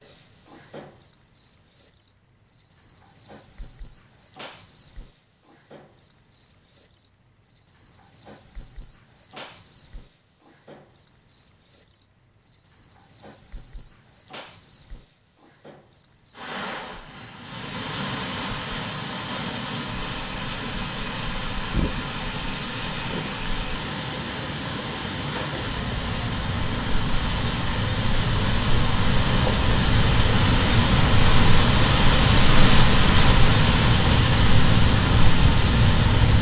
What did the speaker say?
(no speech)